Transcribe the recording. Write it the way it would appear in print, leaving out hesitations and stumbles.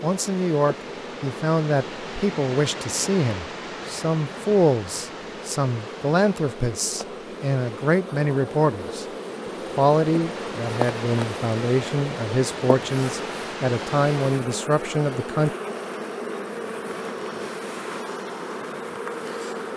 Once in New York, he found that people wished to see him. Some fools, some philanthropists, and a great many reporters. Quality that had been the foundation of his fortunes at a time when the disruption of the country